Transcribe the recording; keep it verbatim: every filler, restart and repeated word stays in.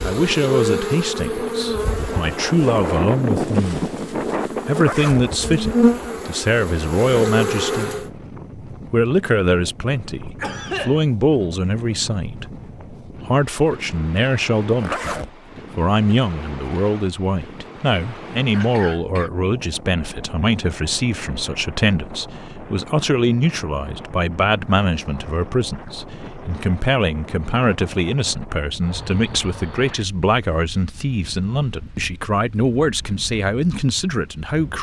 I wish I was at Hastings, with my true love along with me, everything that's fitting to serve his royal majesty, where liquor there is plenty, flowing bowls on every side. Hard fortune ne'er shall daunt me, for I'm young and the world is wide. Now, any moral or religious benefit I might have received from such attendance was utterly neutralized by bad management of our prisons, in compelling comparatively innocent persons to mix with the greatest blackguards and thieves in London. She cried, no words can say how inconsiderate and how